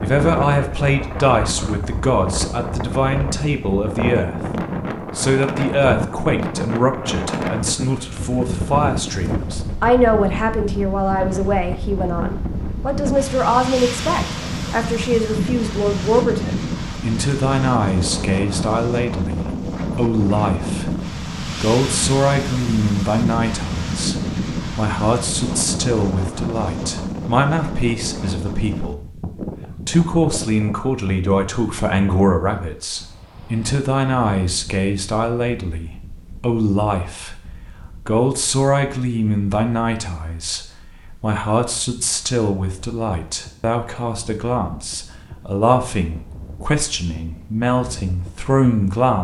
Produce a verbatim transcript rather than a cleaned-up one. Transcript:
If ever I have played dice with the gods at the divine table of the earth, so that the earth quaked and ruptured and snorted forth fire streams. I know what happened here while I was away, he went on. What does Mister Osmond expect, after she has refused Lord Warburton? Into thine eyes gazed I lately, O life. Gold saw I gleam thy night eyes. My heart stood still with delight. My mouthpiece is of the people. Too coarsely and cordially do I talk for Angora rabbits. Into thine eyes gazed I lately, O life. Gold saw I gleam in thy night eyes. My heart stood still with delight. Thou cast a glance, a laughing, questioning, melting, thrown glance.